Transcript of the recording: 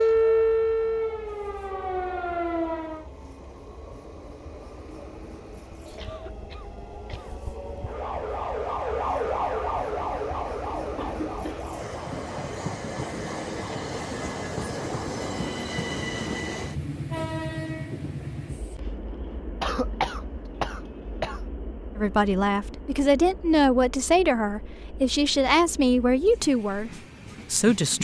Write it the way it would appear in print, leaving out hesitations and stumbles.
Everybody laughed because I didn't know what to say to her if she should ask me where you two were. So distraught.